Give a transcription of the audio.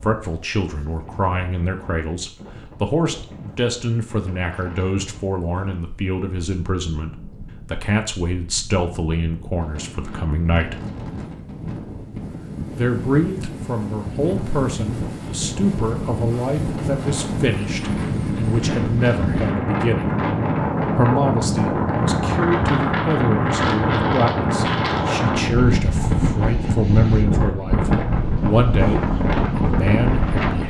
Fretful children were crying in their cradles. The horse destined for the knacker dozed forlorn in the field of his imprisonment. The cats waited stealthily in corners for the coming night. There breathed from her whole person the stupor of a life that was finished and which had never had a beginning. Her modesty was carried to the other extreme of blackness. She cherished a frightful memory of her life. One day, a man had